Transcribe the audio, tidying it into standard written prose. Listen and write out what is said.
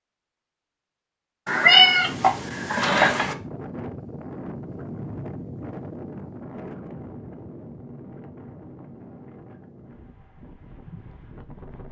(no speech)